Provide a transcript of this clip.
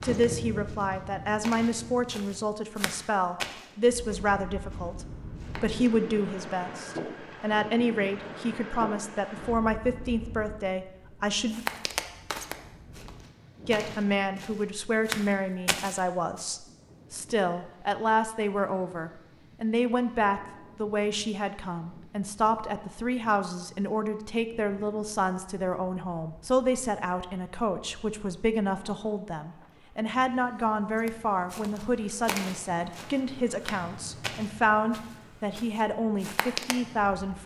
To this he replied that as my misfortune resulted from a spell, this was rather difficult, but he would do his best. And at any rate, he could promise that before my 15th birthday, I should get a man who would swear to marry me as I was. Still, at last they were over, and they went back the way she had come, and stopped at the 3 houses in order to take their little sons to their own home. So they set out in a coach, which was big enough to hold them, and had not gone very far when the hoodie suddenly said, his accounts, and found that he had only 50,000